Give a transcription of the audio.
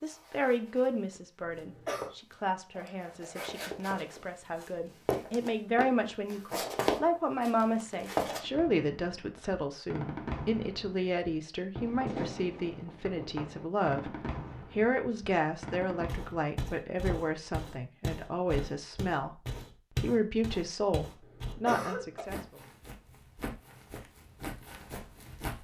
"This very good, Mrs. Burden." She clasped her hands as if she could not express how good. "It make very much when you cook. Like what my mamma say." Surely the dust would settle soon. In Italy at Easter he might perceive the infinities of love. Here it was gas, there electric light, but everywhere something, and always a smell. He rebuked his soul, not unsuccessfully.